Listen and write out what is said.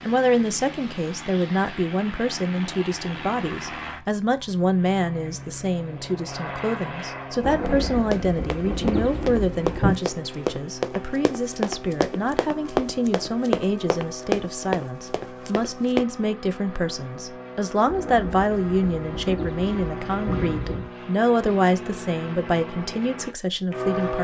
and whether in the second case there would not be one person in two distinct bodies, as much as one man is the same in two distinct clothings. So that personal identity reaching no further than consciousness reaches, a pre-existent spirit not having continued so many ages in a state of silence, must needs make different persons. As long as that vital union and shape remain in the concrete, no otherwise the same but by a continued succession of fleeting